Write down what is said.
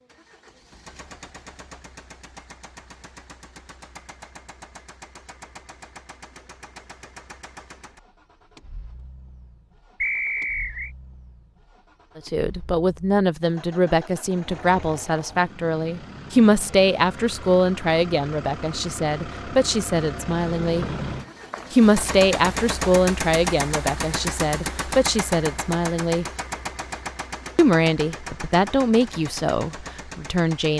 But with none of them did Rebecca seem to grapple satisfactorily. "You must stay after school and try again, Rebecca," she said, but she said it smilingly. "You must stay after school and try again, Rebecca," she said, but she said it smilingly. "You, Mirandy, but that don't make you so," returned Jane